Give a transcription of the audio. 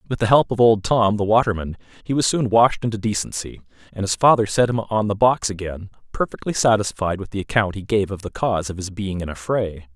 With the help of old Tom, the waterman, he was soon washed into decency, and his father set him on the box again, perfectly satisfied with the account he gave of the cause of his being in a fray.